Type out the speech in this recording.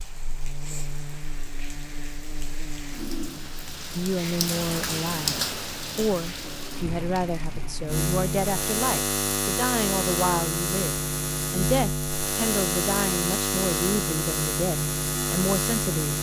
You are no more alive. Or, if you had rather have it so, you are dead after life, the dying all the while you live. And death handles the dying much more rudely than the dead, and more sensibly.